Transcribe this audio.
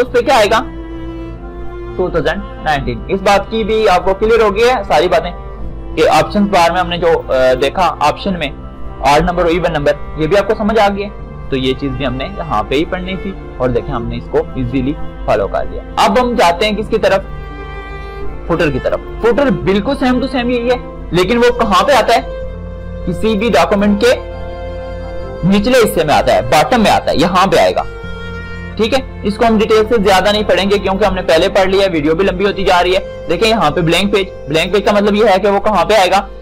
उस पे क्या आएगा 2019। इस बात की भी आपको क्लियर हो गई है सारी बातें कि ऑप्शन बार में हमने जो देखा ऑप्शन में ऑड नंबर और इवन नंबर, ये भी आपको समझ आ गया। तो ये चीज भी हमने यहाँ पे ही पढ़नी थी और देखें हमने इसको इजीली फॉलो कर लिया। अब हम जाते हैं किसकी तरफ, फुटर की तरफ। फुटर बिल्कुल सेम टू सेम यही है, लेकिन वो कहां पे आता है, किसी भी डॉक्यूमेंट के निचले हिस्से में आता है, बॉटम में आता है, यहां पे आएगा। ठीक है, इसको हम डिटेल से ज्यादा नहीं पढ़ेंगे क्योंकि हमने पहले पढ़ लिया, वीडियो भी लंबी होती जा रही है। देखिए यहाँ पे ब्लैंक पेज का मतलब ये है कि वो कहां पे आएगा,